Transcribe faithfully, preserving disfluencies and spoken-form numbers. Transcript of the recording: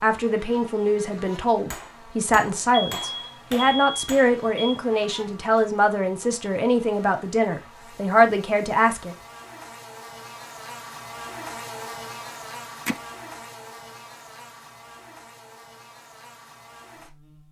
After the painful news had been told, he sat in silence. He had not spirit or inclination to tell his mother and sister anything about the dinner. They hardly cared to ask it.